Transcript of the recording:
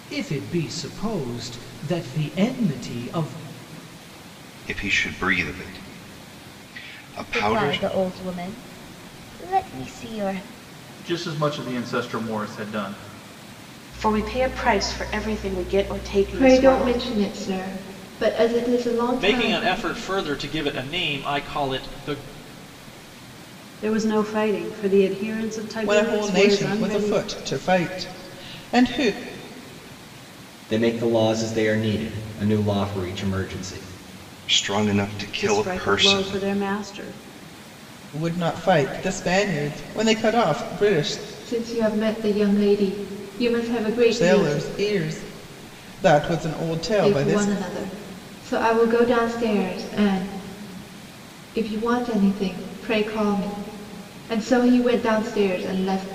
If it be supposed that the enmity of... If he should breathe of it. A powder... replied the old woman. Let me see your... Just as much as the ancestor Morris had done. For we pay a price for everything we get or take in this world. Pray don't mention it, sir. But as it is a long time... Making an effort further to give it a name, I call it the... There was no fighting, for the adherents of Tiberius... When a whole nation was afoot to fight. And who... They make the laws as they are needed, a new law for each emergency. Strong enough to kill a person. For their master. Would not fight the Spaniards when they cut off British. Since you have met the young lady, you must have a great sailor's ears. That was an old tale by this. One another. So I will go downstairs and, if you want anything, pray call me. And so he went downstairs and left